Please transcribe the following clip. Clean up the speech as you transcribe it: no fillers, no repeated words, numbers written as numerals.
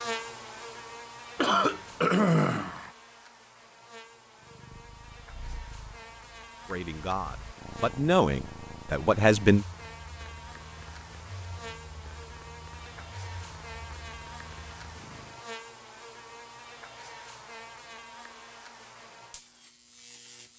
Braving God, but knowing that what has been